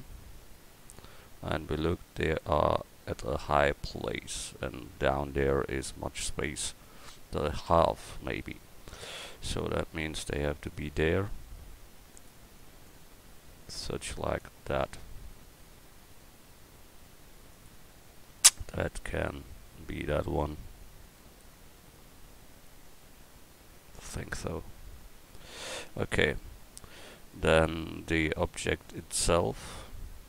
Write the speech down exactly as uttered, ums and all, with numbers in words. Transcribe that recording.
and we look there uh, at a high place, and down there is much space, the half maybe. So that means they have to be there, such like that. That can be that one. I think so. Okay, then the object itself,